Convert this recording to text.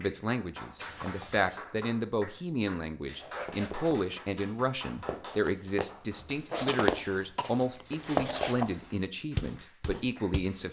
its languages, and the fact that in the Bohemian language, in Polish and in Russian, there exist distinct literatures almost equally splendid in achievement, but equally insufficient